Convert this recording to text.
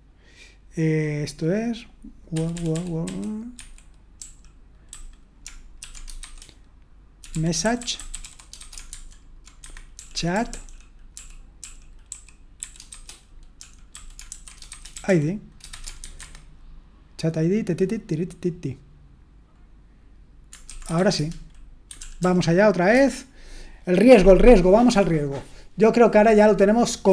Esto es... Message. Chat. ID. Chat ID. Ahora sí. Vamos allá otra vez. El riesgo. Vamos al riesgo. Yo creo que ahora ya lo tenemos